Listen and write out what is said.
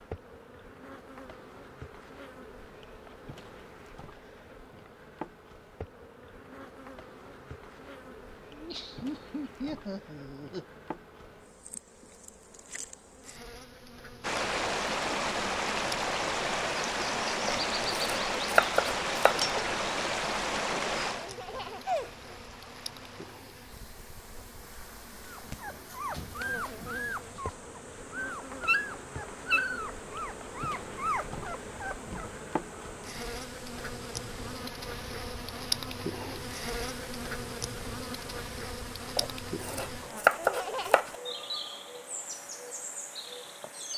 (no speech)